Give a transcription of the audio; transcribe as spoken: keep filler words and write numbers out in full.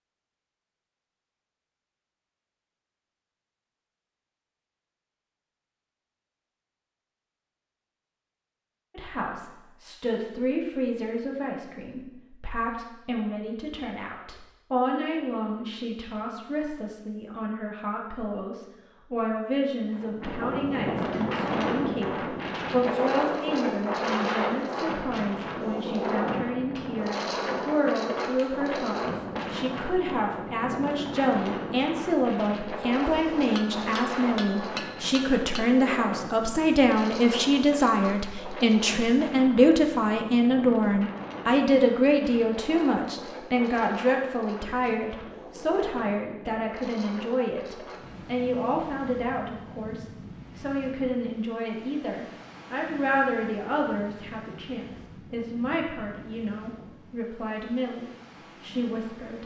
House stood three freezers of ice cream, packed and ready to turn out. All night long she tossed restlessly on her hot pillows, while visions of pounding ice and storming cake, Rafael's anger and Janet's surprise when she found her in tears, whirled through her thoughts. She could have as much jelly and syllabub and blancmange as Millie. She could turn the house upside down if she desired, and trim and beautify and adorn. I did a great deal too much, and got dreadfully tired, so tired that I couldn't enjoy it. And you all found it out, of course, so you couldn't enjoy it either. I'd rather the others have the chance. It's my part, you know, replied Millie. She whispered.